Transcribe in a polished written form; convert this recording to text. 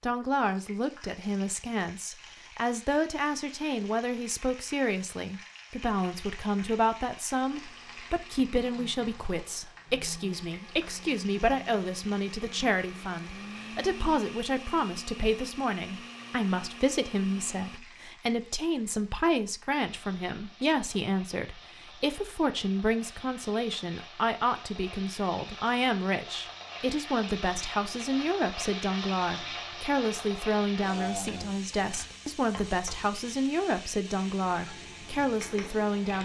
Danglars looked at him askance, as though to ascertain whether he spoke seriously. "The balance would come to about that sum, but keep it and we shall be quits. Excuse me, but I owe this money to the charity fund, a deposit which I promised to pay this morning." "I must visit him," he said, "and obtain some pious grant from him." "Yes," he answered, "if a fortune brings consolation, I ought to be consoled. I am rich." "It is one of the best houses in Europe," said Danglars, carelessly throwing down the receipt on his desk. "It is one of the best houses in Europe," said Danglars, carelessly throwing down